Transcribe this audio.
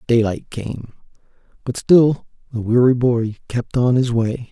Daylight came, but still the weary boy kept on his way.